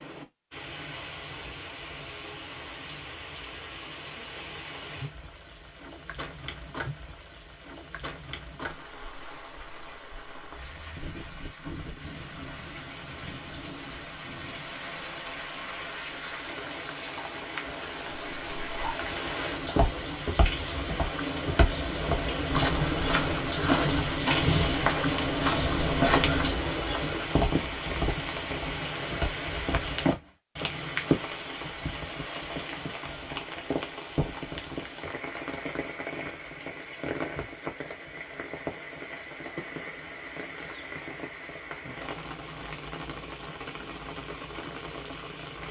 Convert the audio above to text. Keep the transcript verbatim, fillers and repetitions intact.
(no speech)